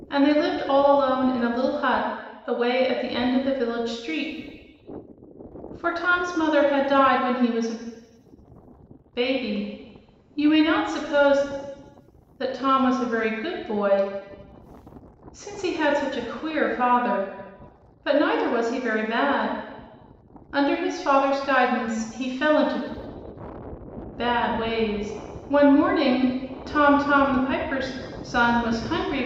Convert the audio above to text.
And they lived all alone in a little hut away at the end of the village street. For Tom's mother had died when he was a baby. You may not suppose that Tom was a very good boy, since he had such a queer father, but neither was he very bad. Under his father's guidance, he fell into bad ways. One morning, Tom the piper's son was hungry